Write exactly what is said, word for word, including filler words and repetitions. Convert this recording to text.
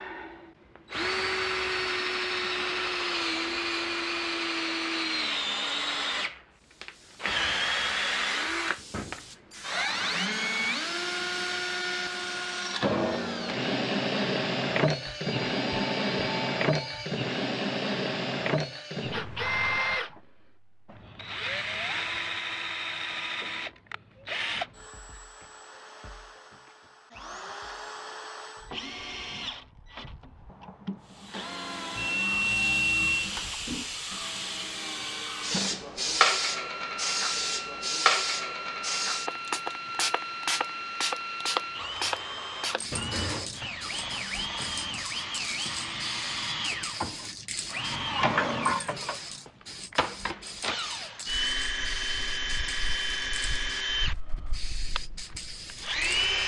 (no speech)